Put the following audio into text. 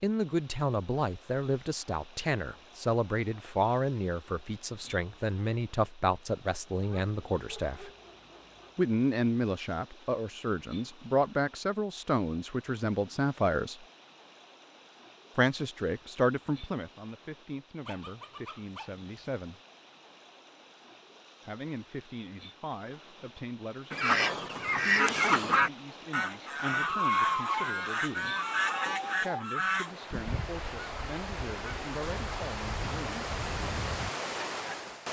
In the good town of Blythe there lived a stout tanner, celebrated far and near for feats of strength and many tough bouts at wrestling and the quarterstaff. Whiddon and Millishap, or surgeons, brought back several stones which resembled sapphires. Francis Drake started from Plymouth on the 15th November, 1577. Having in 1585 obtained letters of marque, he made a cruise to the East Indies and returned with considerable booty. Cavendish could discern the fortress, then deserted and already fallen into ruins.